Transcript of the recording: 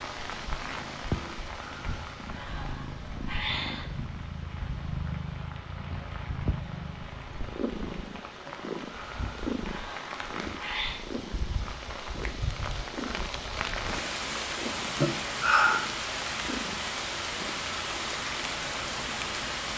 (no speech)